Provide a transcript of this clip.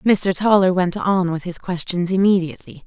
Mr. Toller went on with his questions immediately.